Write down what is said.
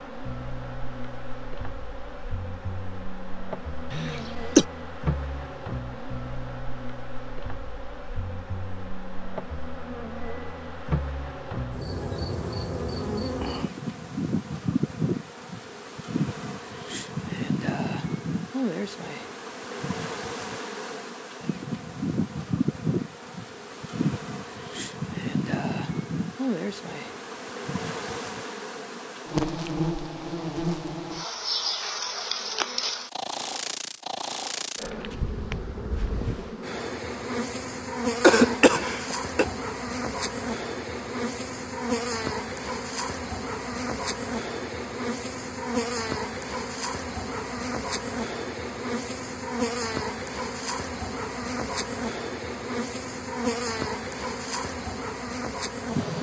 Oh, there's my... oh, there's my...